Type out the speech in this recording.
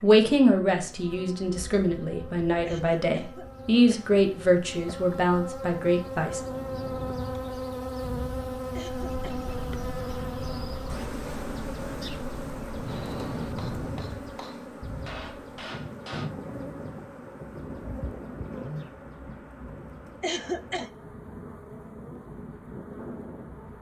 Waking or rest he used indiscriminately by night or by day. These great virtues were balanced by great vice.